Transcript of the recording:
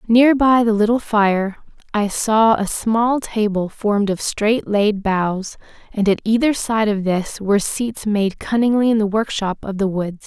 Nearby the little fire, I saw a small table formed of straight-laid boughs, and at either side of this were seats made cunningly in the workshop of the woods.